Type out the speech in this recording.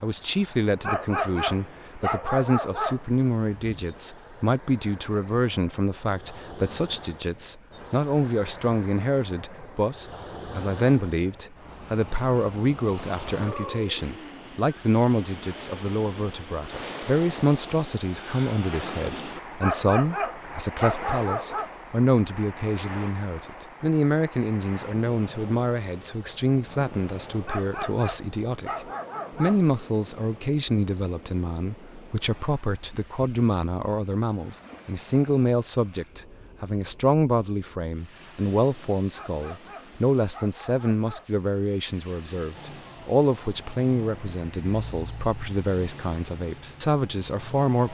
I was chiefly led to the conclusion that the presence of supernumerary digits might be due to reversion from the fact that such digits not only are strongly inherited, but, as I then believed, had the power of regrowth after amputation, like the normal digits of the lower vertebrata. Various monstrosities come under this head, and some, as a cleft palate, are known to be occasionally inherited. Many American Indians are known to admire a head so extremely flattened as to appear to us idiotic. Many muscles are occasionally developed in man, which are proper to the quadrumana or other mammals. In a single male subject, having a strong bodily frame and well-formed skull, no less than 7 muscular variations were observed, all of which plainly represented muscles proper to the various kinds of apes. Savages are far more